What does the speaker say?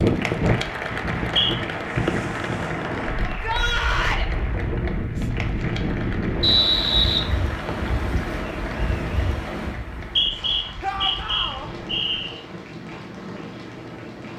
(no speech)